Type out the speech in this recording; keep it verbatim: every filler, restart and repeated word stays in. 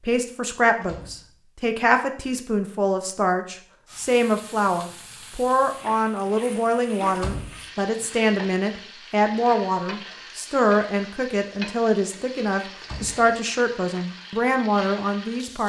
Paste for scrapbooks. Take half a teaspoonful of starch, same of flour. Pour on a little boiling water, let it stand a minute, add more water, stir and cook it until it is thick enough to start a shirt bosom. Bran water on these parts